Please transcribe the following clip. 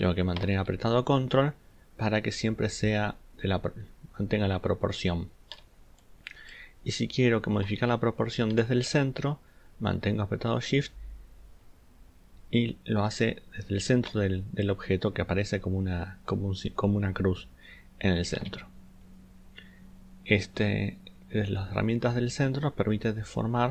Tengo que mantener apretado control para que siempre sea mantenga la proporción. Y si quiero que modificar la proporción desde el centro, mantengo apretado Shift y lo hace desde el centro del objeto, que aparece como una cruz en el centro. Las herramientas del centro nos permiten deformar